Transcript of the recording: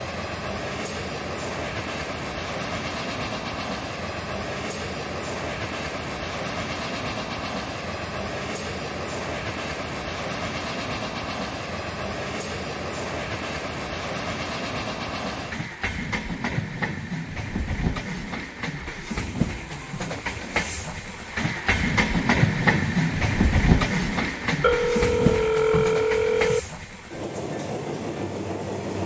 (no speech)